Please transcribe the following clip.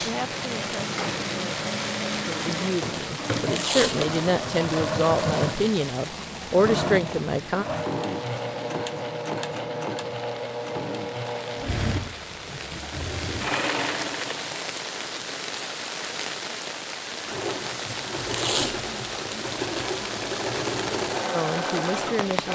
It was used, but it certainly did not tend to exalt my opinion of, or to strengthen my confidence. To Mr. and Mrs.